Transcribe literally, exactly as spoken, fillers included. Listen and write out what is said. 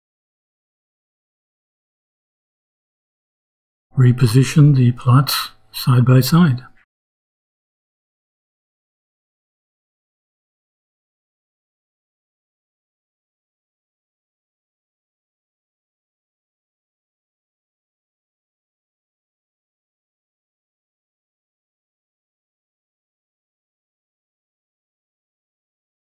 Reposition the plots side by side.